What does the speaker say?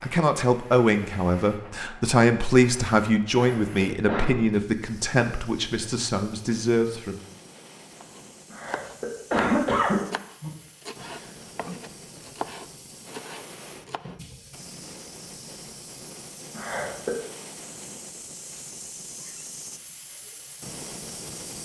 I cannot help owing, however, that I am pleased to have you join with me in opinion of the contempt which Mr. Soames deserves from me.